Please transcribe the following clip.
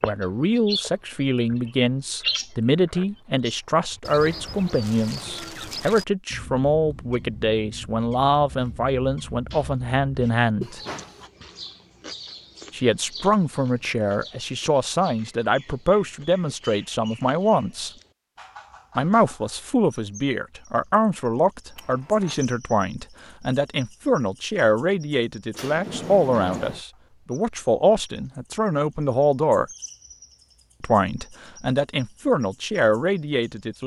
Where the real sex feeling begins, timidity and distrust are its companions. Heritage from old wicked days, when love and violence went often hand in hand. She had sprung from her chair as she saw signs that I proposed to demonstrate some of my wants. My mouth was full of his beard, our arms were locked, our bodies intertwined, and that infernal chair radiated its legs all around us. The watchful Austin had thrown open the hall door. And that infernal chair radiated its